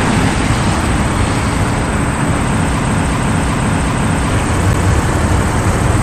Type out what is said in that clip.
(no speech)